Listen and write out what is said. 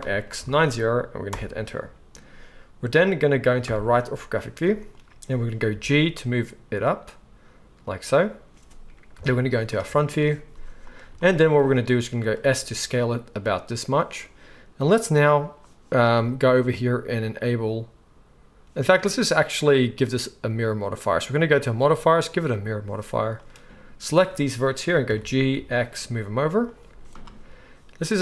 X90, and we're going to hit enter. We're then going to go into our right orthographic view, and we're going to go G to move it up, like so. Then we're going to go into our front view, and then what we're going to do is we're going to go S to scale it about this much. And let's now go over here and enable, in fact, let's just actually give this a mirror modifier. So we're going to go to modifiers, give it a mirror modifier, select these verts here and go G, X, move them over. This is